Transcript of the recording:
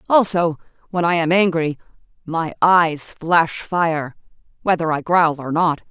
Also, when I am angry, my eyes flash fire, whether I growl or not.